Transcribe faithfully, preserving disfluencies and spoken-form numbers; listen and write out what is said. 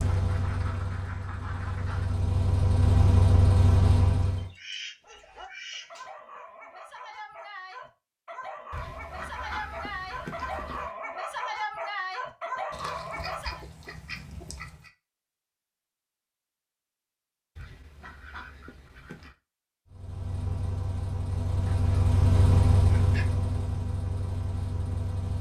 (no speech)